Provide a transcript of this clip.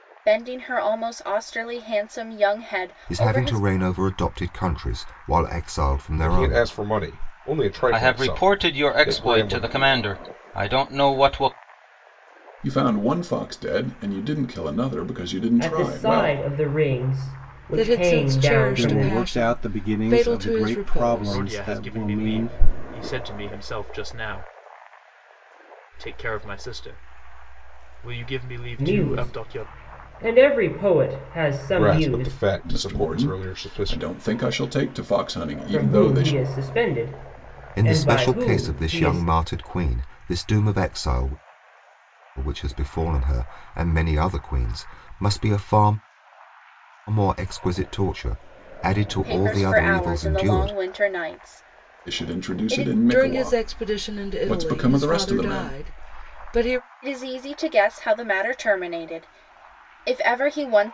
bending her almost austerely handsome young head, is having to reign over adopted countries while exiled from their own. He asked for money. Only a trifling I have reported your exploit to the commander. I don't know what will... You found one fox dead, and you didn't kill another because you didn't try. At the side of the rings, which hang down from the works out the beginnings of the great problems that will mean... He said to me himself just now, take care of my sister. Will you give me leave to abduct your... And every poet has some views. But the fact to support his earlier suspicion. I don't think I shall take to fox hunting, even though they is suspended. In the special case of this young martyred queen, this doom of exile, which has befallen her and many other queens, must be a far more exquisite torture, added to all the other evils endured. Long winter nights. They should introduce it in Mickewa. During his expedition into Italy, what's become of the rest of the men? But it is easy to guess how the matter terminated. If ever he once